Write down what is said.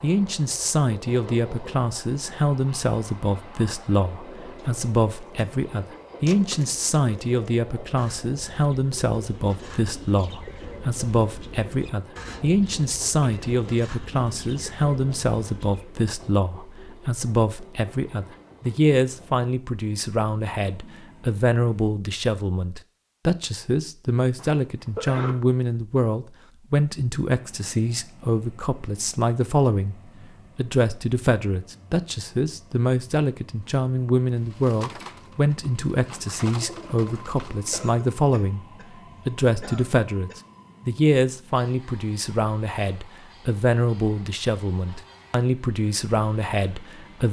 The ancient society of the upper classes held themselves above this law, as above every other. The ancient society of the upper classes held themselves above this law, as above every other. The ancient society of the upper classes held themselves above this law, as above every other. The years finally produced around a head a venerable dishevelment. Duchesses, the most delicate and charming women in the world, went into ecstasies over couplets like the following, addressed to the Federates. Duchesses, the most delicate and charming women in the world, went into ecstasies over couplets like the following, addressed to the Federates. The years finally produced around a head a venerable dishevelment. Finally produced around a head